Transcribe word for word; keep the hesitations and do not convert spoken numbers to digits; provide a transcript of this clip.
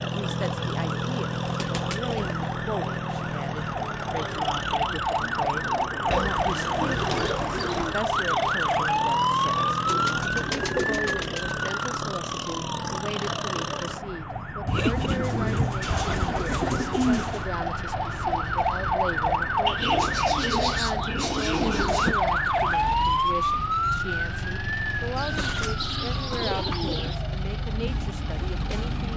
At least that's the idea. Really looking forward, she added, breaking off in a different way. I'm not just thinking, as the professor of children well says. Speaking to the boy with gentle solicitude, he waited for me to proceed. What the ordinary writer makes clear, sometimes the dramatist proceeds without later in the court. Moving on to the story of the interactive intuition, she answered. Go out in groups everywhere out of doors and make a nature study of anything